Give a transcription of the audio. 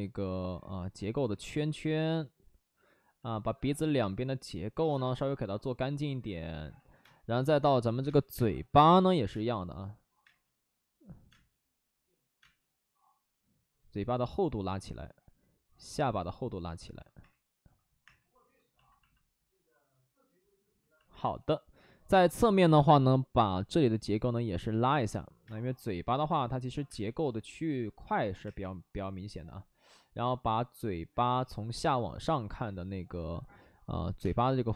那个结构的圈圈把鼻子两边的结构呢稍微给它做干净一点，然后再到咱们这个嘴巴呢也是一样的啊，嘴巴的厚度拉起来，下巴的厚度拉起来。好的，在侧面的话呢，把这里的结构呢也是拉一下。那因为嘴巴的话，它其实结构的区域块是比较明显的啊。然后把嘴巴从下往上看的那个嘴巴的这个